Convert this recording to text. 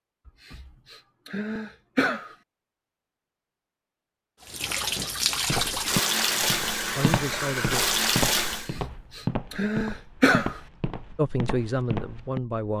Stopping to examine them one by one.